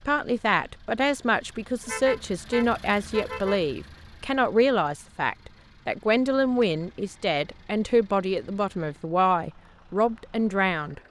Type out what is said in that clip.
Partly that, but as much because the searchers do not as yet believe, cannot realise the fact, that Gwendolyn Wynne is dead and her body at the bottom of the Wye, robbed and drowned.